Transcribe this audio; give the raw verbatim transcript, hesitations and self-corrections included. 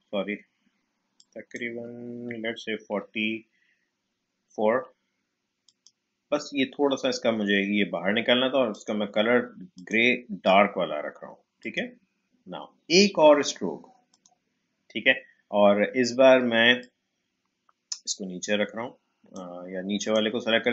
Sorry तकरीबन let's say forty four. बस ये थोड़ा सा इसका मुझे ये बाहर निकालना था और इसका मैं कलर ग्रे डार्क वाला रख रहा हूँ, ठीक है। नाउ एक और स्ट्रोक, ठीक है, और इस बार मैं इसको नीचे रख रहा हूँ या नीचे वाले को सेलेक्ट कर